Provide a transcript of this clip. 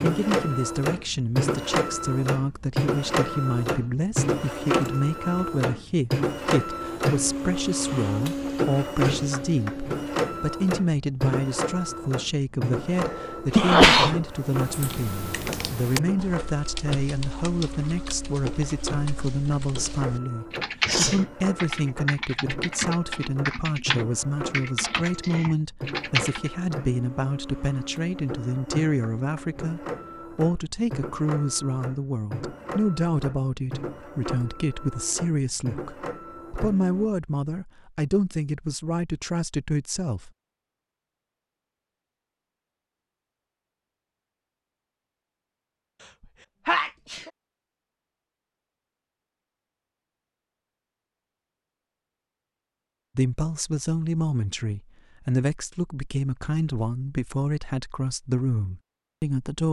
Looking in this direction, Mr. Chuckster remarked that he wished that he might be blessed if he could make out whether it was precious raw or precious deep, but intimated by a distrustful shake of the head that he inclined to the latter opinion. The remainder of that day and the whole of the next were a busy time for the Nubbles family, to whom everything connected with Kit's outfit and departure was matter of as great moment as if he had been about to penetrate into the interior of Africa or to take a cruise round the world. "No doubt about it," returned Kit with a serious look. "Upon my word, Mother, I don't think it was right to trust it to itself." The impulse was only momentary, and the vexed look became a kind one before it had crossed the room. At the door